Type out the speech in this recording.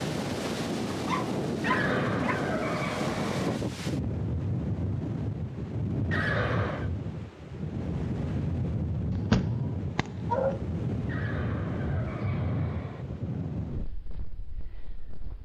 (no speech)